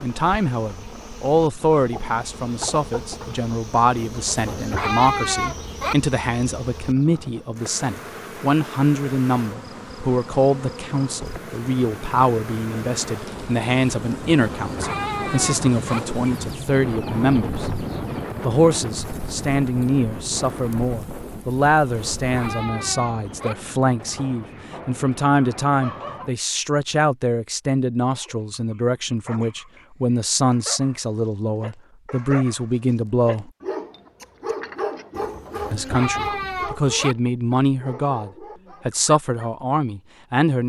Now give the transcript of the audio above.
In time, however, all authority passed from the Soffits, the general body of the Senate in a democracy, into the hands of a committee of the Senate, 100 in number, who were called the Council, the real power being invested in the hands of an inner council, consisting of from 20 to 30 of the members. The horses, standing near, suffer more. The lather stands on their sides, their flanks heave, and from time to time they stretch out their extended nostrils in the direction from which, when the sun sinks a little lower, the breeze will begin to blow. This country, because she had made money her god, had suffered her army and her